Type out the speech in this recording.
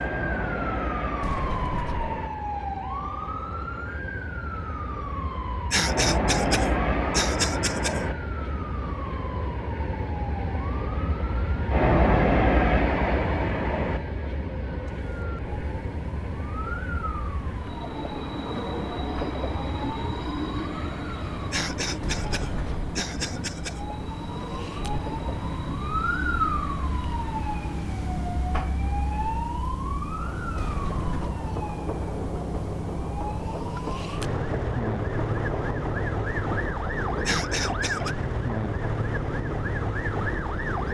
(no speech)